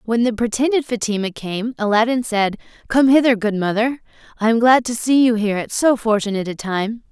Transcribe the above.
When the pretended Fatima came, Aladdin said, "Come hither, good mother. I am glad to see you here at so fortunate a time."